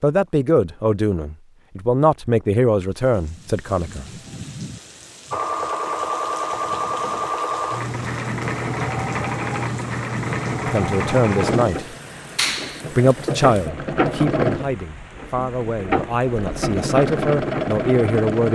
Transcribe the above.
"Though that be good, O Dunan, it will not make the heroes return," said Connachar. "Them to return this night. Bring up the child, keep her in hiding, far away, where eye will not see a sight of her, nor ear hear a word